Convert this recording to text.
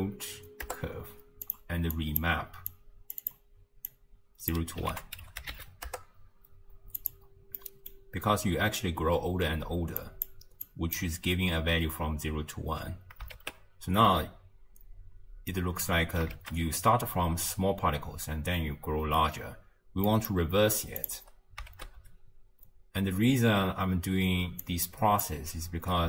curve and remap 0 to 1. Because you actually grow older and older, which is giving a value from 0 to 1. So now it looks like you start from small particles and then you grow larger. We want to reverse it. And the reason I'm doing this process is because